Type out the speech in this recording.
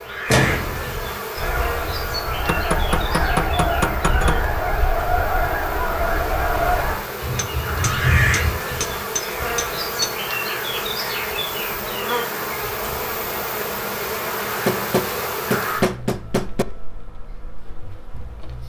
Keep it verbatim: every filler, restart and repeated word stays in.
(no speech)